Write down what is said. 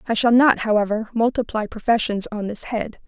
I shall not, however, multiply professions on this head.